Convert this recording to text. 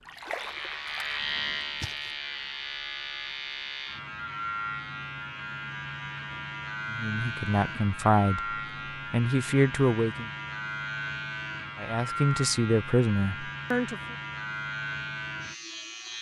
He could not confide, and he feared to awaken by asking to see their prisoner.